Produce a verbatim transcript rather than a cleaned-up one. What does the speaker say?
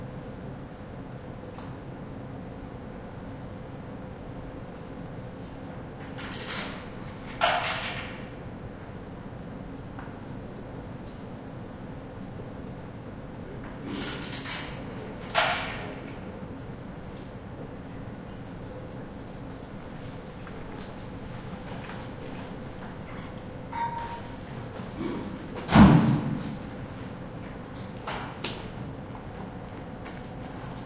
(no speech)